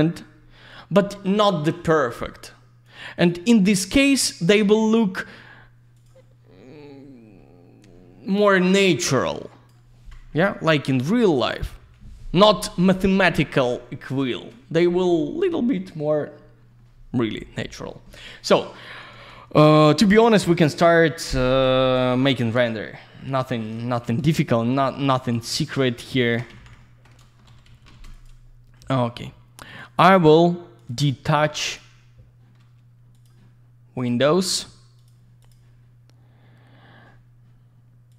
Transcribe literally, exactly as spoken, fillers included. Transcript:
but not the perfect. And in this case, they will look more natural, yeah, like in real life, not mathematical equivalent. They will little bit more really natural. So, uh, to be honest, we can start uh, making render. Nothing, nothing difficult, not nothing secret here. Okay, I will detach windows.